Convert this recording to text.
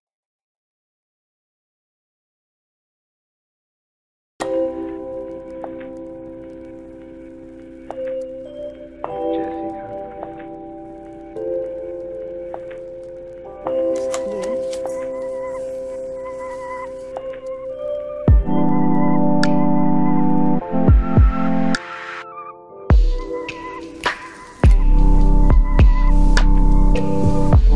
(no speech)